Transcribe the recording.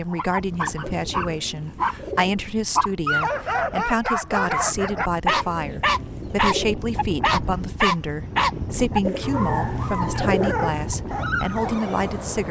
regarding his infatuation, I entered his studio, and found his goddess seated by the fire, with her shapely feet up on the fender, sipping Kümmel from a tiny glass, and holding a lighted cigarette